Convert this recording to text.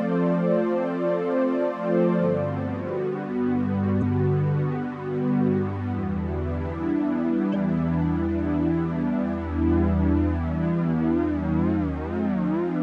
(no speech)